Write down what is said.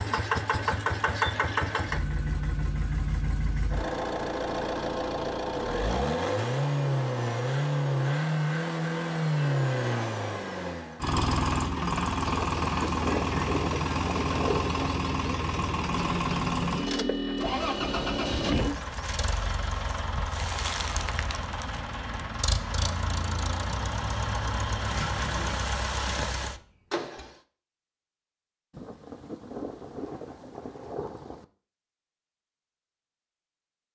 (no speech)